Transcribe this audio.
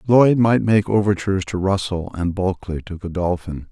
Lloyd might make overtures to Russell and Bulkley to Godolphin.